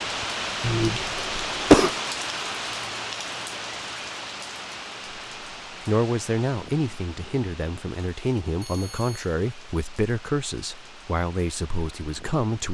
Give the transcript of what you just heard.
Nor was there now anything to hinder them from entertaining him on the contrary with bitter curses, while they supposed he was come to